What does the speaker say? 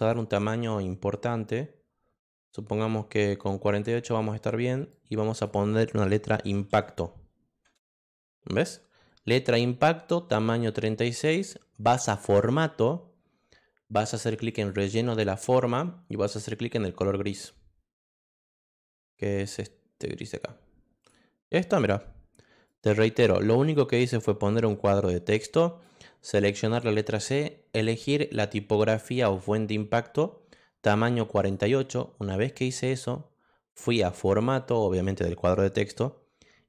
dar un tamaño importante. Supongamos que con 48 vamos a estar bien y vamos a poner una letra impacto. ¿Ves? Letra impacto, tamaño 36, vas a formato, vas a hacer clic en relleno de la forma y vas a hacer clic en el color gris. Que es este gris de acá. Esto, mira. Te reitero, lo único que hice fue poner un cuadro de texto, seleccionar la letra C, elegir la tipografía o fuente impacto, tamaño 48. Una vez que hice eso, fui a formato, obviamente del cuadro de texto,